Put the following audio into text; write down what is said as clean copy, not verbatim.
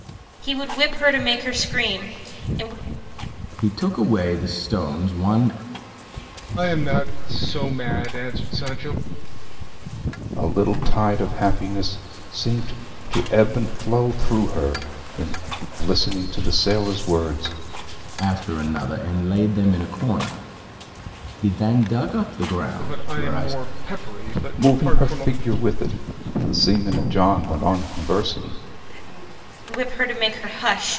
He would whip her to make her scream. He took away the stones one... I am not so mad, answered Sancho. A little tide of happiness seemed to ebb and flow through her in listening to the sailor's words. After another, and laid them in a corner. He then dug up the ground. But I am more peppery, but moving her figure with it, the seaman and John went on conversing. Whip her to make her hush.